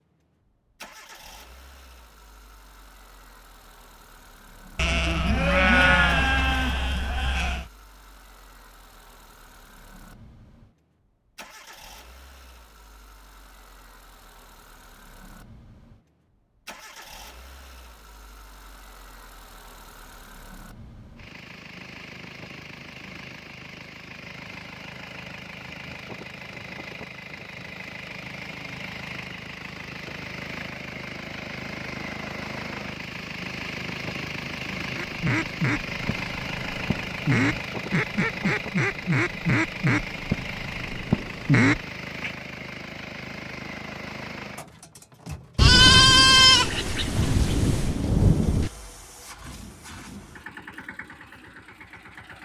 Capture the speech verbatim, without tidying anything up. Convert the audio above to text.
(no speech)